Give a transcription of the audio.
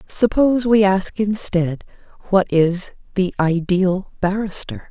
Suppose we ask instead, what is the ideal barrister?